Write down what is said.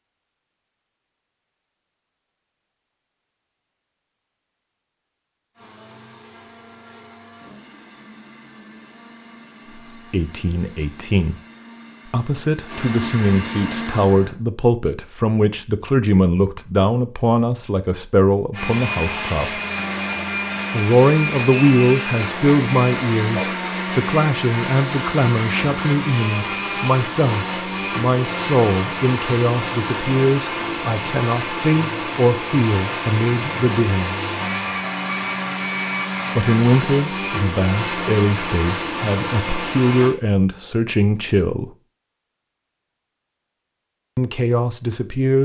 1818. Opposite to the singing seats towered the pulpit, from which the clergyman looked down upon us like a sparrow upon the housetop. The roaring of the wheels has filled my ears. The clashing and the clamor shut me in. Myself, my soul, in chaos disappears. I cannot think or feel amid the din. But in winter, the vast, airy space had a peculiar and searching chill. Chaos disappears.